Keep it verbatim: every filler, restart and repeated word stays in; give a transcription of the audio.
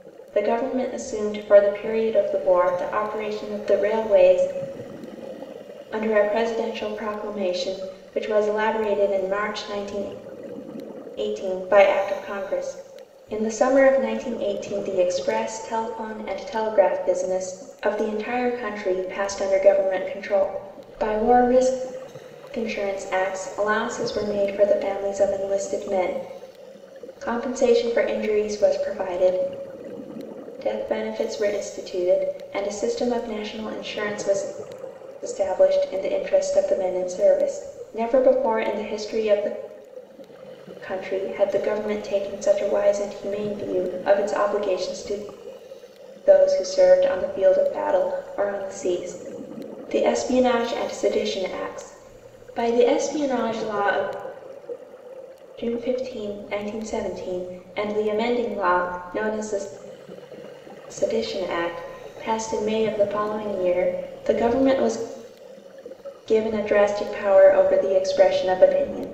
The government assumed for the period of the war the operation of the railways under a presidential proclamation, which was elaborated in March nineteen eighteen by Act of Congress. In the summer of nineteen eighteen, the express, telephone, and telegraph business of the entire country passed under government control. By War Risk Insurance Acts, allowances were made for the families of enlisted men. Compensation for injuries was provided. Death benefits were instituted, and a system of national insurance was established in the interest of the men in service. Never before in the history of the country had the government taken such a wise and humane view of its obligations to those who served on the field of battle or on the seas. The Espionage and Sedition Acts. By the Espionage Law of June fifteenth, nineteen seventeen, and the amending law, known as the Sedition Act, passed in May of the following year, the government was given a drastic power over the expression of opinion.